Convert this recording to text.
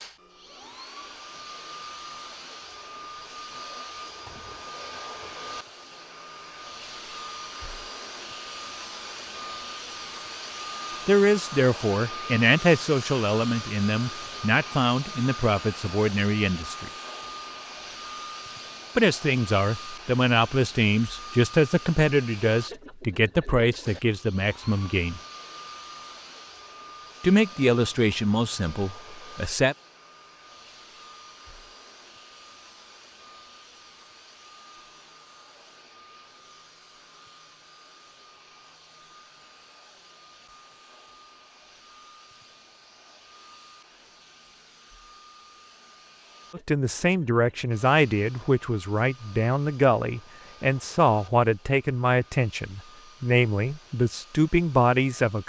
There is, therefore, an antisocial element in them not found in the profits of ordinary industry. But as things are, the monopolist aims, just as the competitor does, to get the price that gives the maximum gain. To make the illustration most simple, a sap looked in the same direction as I did, which was right down the gully, and saw what had taken my attention, namely, the stooping bodies of a